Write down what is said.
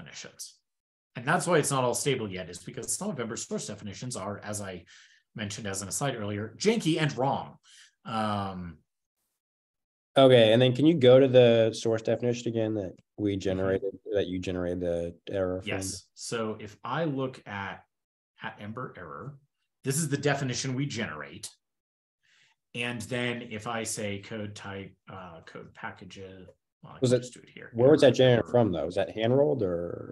definitions. And that's why it's not all stable yet, is because some of Ember's source definitions are, as I mentioned as an aside earlier, janky and wrong. Okay, and then can you go to the source definition again that we generated, that you generated the error from? Yes. So if I look at Ember error, this is the definition we generate. And then if I say code type, code packages, well, I can just do it here. Where was that generated from though? Was that hand rolled or?